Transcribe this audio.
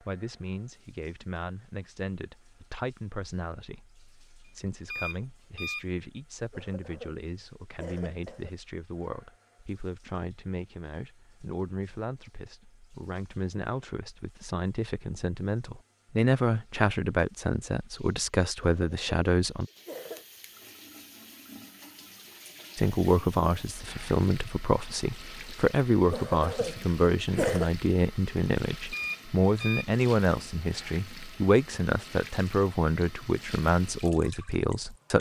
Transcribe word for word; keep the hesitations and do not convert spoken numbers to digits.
By this means he gave to man an extended, Titan personality. Since his coming, the history of each separate individual is, or can be made, the history of the world. People have tried to make him out an ordinary philanthropist, or ranked him as an altruist with the scientific and sentimental. They never chattered about sunsets, or discussed whether the shadows on a single work of art is the fulfillment of a prophecy. For every work of art is the conversion of an idea into an image. More than anyone else in history, he wakes in us that temper of wonder to which romance always appeals.